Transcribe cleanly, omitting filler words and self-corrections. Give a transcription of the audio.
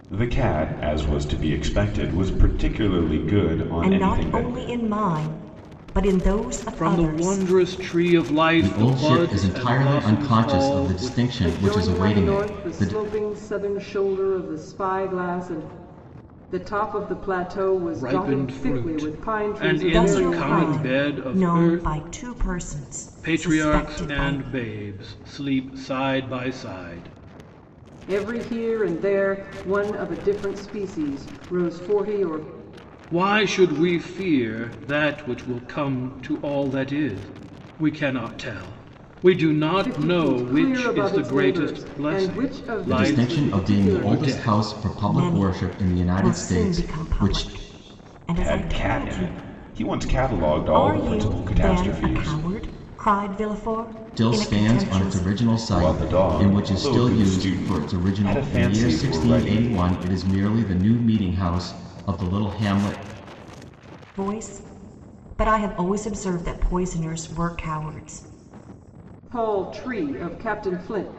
The cat, as was to be expected, was particularly good on anything and not only in mine, but in those of from others. The wondrous tree of life, the old ship is entirely unconscious of the distinction which is awaiting it. The sloping southern shoulder of the spyglass, and the top of the plateau was dotted thickly with pine trees, and in the common bed of known earth, by 2 persons, patriarchs and babes, sleep side by side. Every here and there, one of a different species, rose 40 or... Why should we fear that which will come to all that is? We cannot tell. We do not know which is the greatest blessing. The distinction of being the oldest house for public worship in the United States, which had cat in it. He once cataloged all the principal catastrophes. A coward? Cried Villefort. Still stands on its original site, in which is still used for its original. In the year 1681, it is merely the new meeting house of the little hamlet. Voice, but I have always observed that poisoners were cowards. Paul Tree of Captain Flint